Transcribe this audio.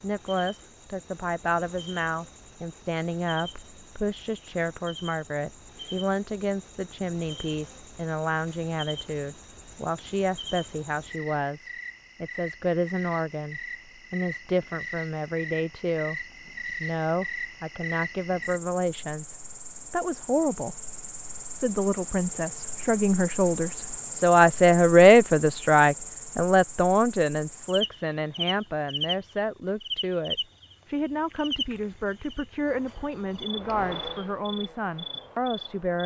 Nicholas took the pipe out of his mouth and, standing up, pushed his chair towards Margaret. He leant against the chimney-piece in a lounging attitude, while she asked Bessie how she was. "It's as good as an organ, and is different from every day, too. No, I cannot give up Revelations." "That was horrible," said the little princess, shrugging her shoulders. "So I say hooray for the strike, and let Thornton and Slickson and Hampa and their set look to it." She had now come to Petersburg to procure an appointment in the Guards for her only son. Charles Joubert